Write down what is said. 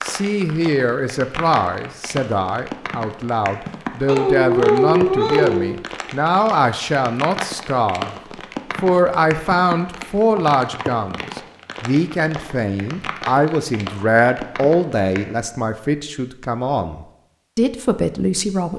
"See, here is a prize," said I, out loud, though there were none to hear me. "Now I shall not starve." For I found 4 large guns. Weak and faint, I was in dread all day lest my fit should come on. Dit verbed Lucy Roberts.